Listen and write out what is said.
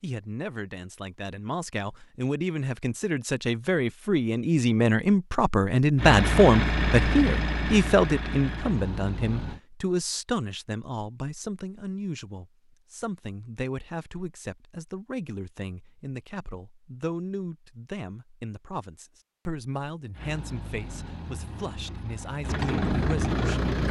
He had never danced like that in Moscow, and would even have considered such a very free and easy manner improper and in bad form, but here he felt it incumbent on him to astonish them all by something unusual, something they would have to accept as the regular thing in the capital, though new to them in the provinces. His mild and handsome face was flushed and his eyes gleamed with resolution.